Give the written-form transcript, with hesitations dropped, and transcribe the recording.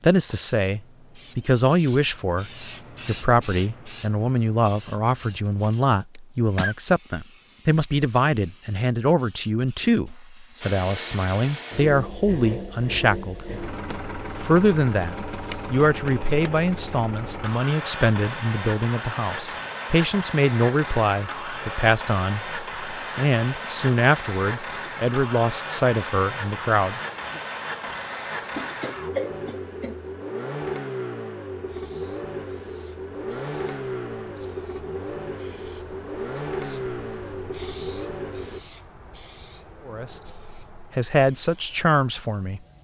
That is to say, because all you wish for, your property and a woman you love, are offered you in one lot, you will not accept them. They must be divided and handed over to you in 2, said Alice, smiling. They are wholly unshackled. Further than that, you are to repay by installments the money expended in the building of the house. Patience made no reply, but passed on, and, soon afterward, Edward lost sight of her in the crowd. Has had such charms for me.